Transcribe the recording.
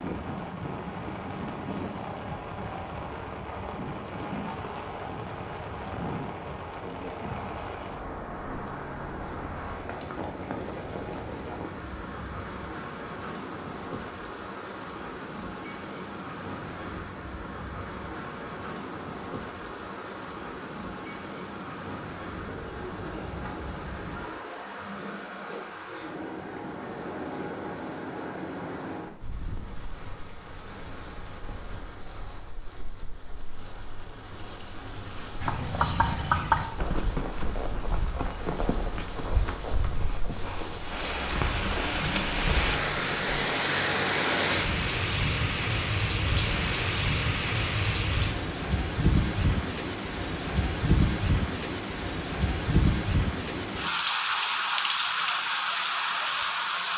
(no speech)